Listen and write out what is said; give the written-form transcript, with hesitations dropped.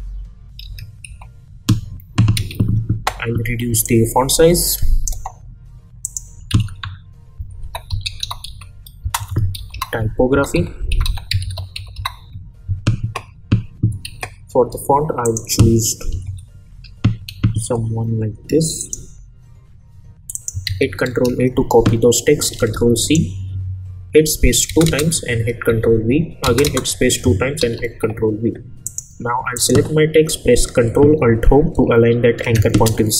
I'll reduce the font size. Typography. For the font, I'll choose someone like this. Hit Ctrl A to copy those text, Ctrl C, hit space 2 times and hit Ctrl V, again hit space 2 times and hit Ctrl V. Now I'll select my text, press Ctrl Alt Home to align that anchor point to the